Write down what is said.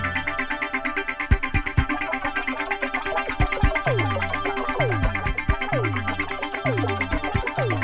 (no speech)